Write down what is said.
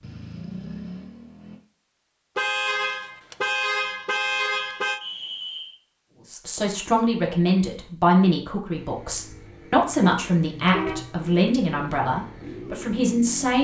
So strongly recommended by many cookery books. Not so much from the act of lending an umbrella, but from his insane